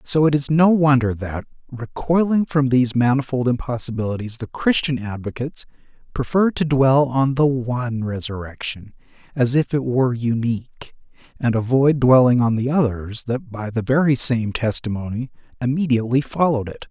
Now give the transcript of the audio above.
So it is no wonder that, recoiling from these manifold impossibilities, the Christian advocates prefer to dwell on the one resurrection, as if it were unique, and avoid dwelling on the others that, by the very same testimony, immediately followed it.